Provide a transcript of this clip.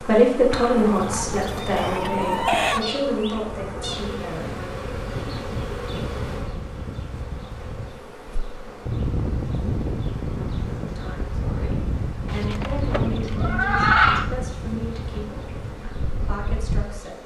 But if the polymods let down, the children thought they could see them. And it's best for me to keep pocket struck set.